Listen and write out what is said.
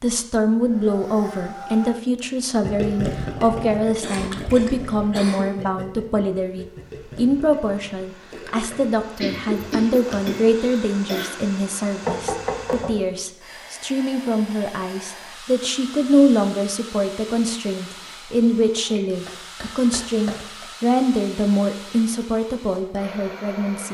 The storm would blow over, and the future sovereign of Gerolstein would become the more bound to Polyderete, in proportion as the doctor had undergone greater dangers in his service. The tears streaming from her eyes that she could no longer support the constraint in which she lived, a constraint rendered the more insupportable by her pregnancy.